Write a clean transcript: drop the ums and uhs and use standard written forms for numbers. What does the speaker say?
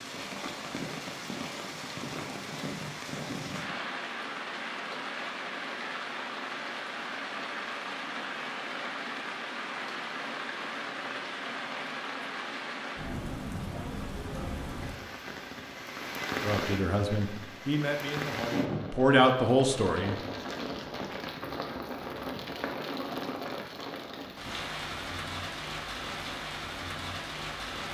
Her husband. He met me in the home, poured out the whole story.